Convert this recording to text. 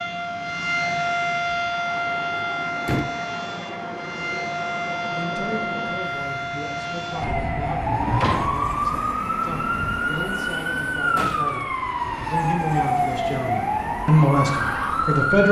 For the federal